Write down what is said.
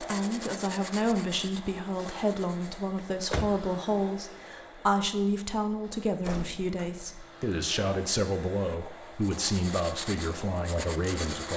and as I have no ambition to be hurled headlong into one of those horrible holes, I shall leave town altogether in a few days. It is shouted several below, who had seen Bob's figure flying like a raven's